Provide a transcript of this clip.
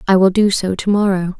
I will do so tomorrow.